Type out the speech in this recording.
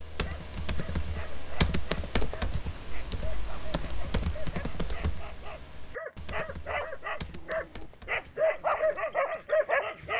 (no speech)